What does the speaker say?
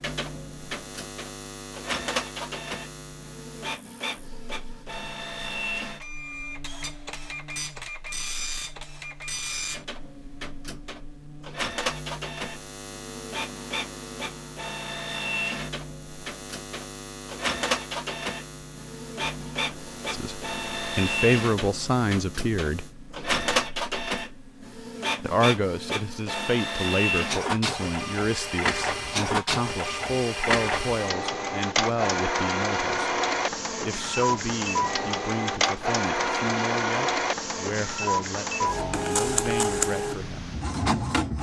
Favorable signs appeared. The Argos, it is his fate to labor for insolent Eurystheus, and to accomplish full 12 toils, and dwell with the immortals. If so be you bring to fulfillment a few more yet, wherefore let there be no vain regret for him.